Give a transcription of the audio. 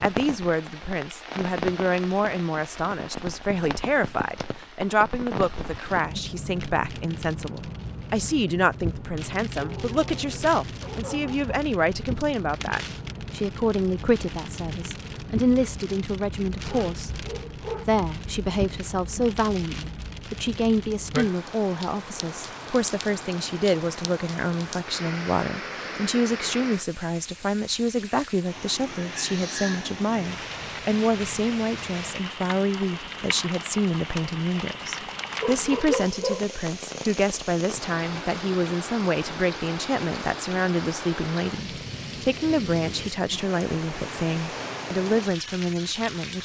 At these words the prince, who had been growing more and more astonished, was fairly terrified, and dropping the book with a crash, he sank back insensible. "I see you do not think the prince handsome, but look at yourself, and see if you have any right to complain about that." She accordingly quitted that service, and enlisted into a regiment of horse. There she behaved herself so valiantly that she gained the esteem of all her officers. Of course the first thing she did was to look at her own reflection in the water, and she was extremely surprised to find that she was exactly like the shepherds she had so much admired, and wore the same white dress and flowery wreath that she had seen in the painted windows. This he presented to the prince, who guessed by this time that he was in some way to break the enchantment that surrounded the sleeping lady. Taking the branch, he touched her lightly with it, saying, "A deliverance from an enchantment which